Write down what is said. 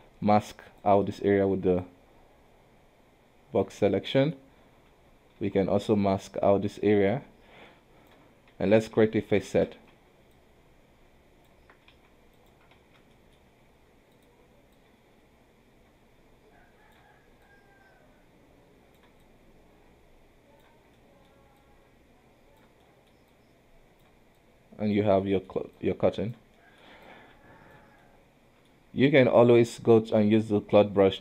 mask out this area with the box selection. We can also mask out this area, and let's create a face set. And you have your cutting. You can always go and use the cloth brush